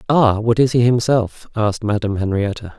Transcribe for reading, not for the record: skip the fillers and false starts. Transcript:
"Ah, what is he himself?" asked Madame Henrietta.